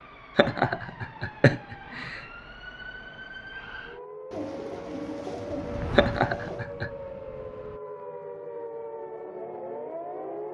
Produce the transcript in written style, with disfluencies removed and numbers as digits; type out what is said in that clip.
(no speech)